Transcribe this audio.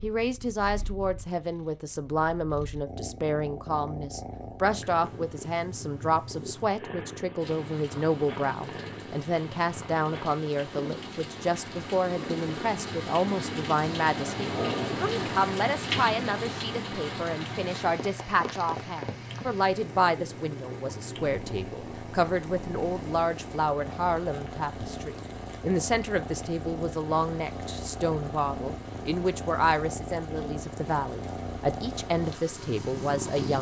He raised his eyes towards heaven with a sublime emotion of despairing calmness, brushed off with his hand some drops of sweat which trickled over his noble brow, and then cast down upon the earth a look which just before had been impressed with almost divine majesty. Come, let us try another sheet of paper and finish our dispatch offhand. For lighted by this window was a square table, covered with an old large flowered Haarlem tapestry. In the center of this table was a long-necked stone bottle, in which were irises and lilies of the valley. At each end of this table was a young